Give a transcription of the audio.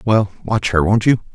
Well, watch her, won't you?